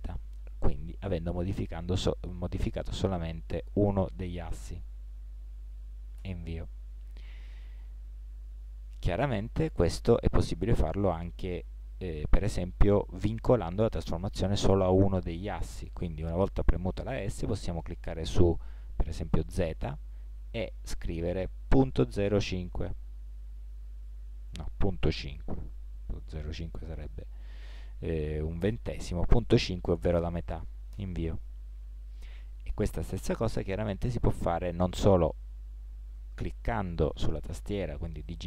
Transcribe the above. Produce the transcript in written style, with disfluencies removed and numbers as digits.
diretta, quindi avendo modificato solamente uno degli assi. Invio. Chiaramente questo è possibile farlo anche per esempio vincolando la trasformazione solo a uno degli assi, quindi una volta premuta la S possiamo cliccare su per esempio Z e scrivere .05, no, .5 sarebbe un ventesimo, .5 ovvero la metà. Invio. E questa stessa cosa chiaramente si può fare non solo cliccando sulla tastiera, quindi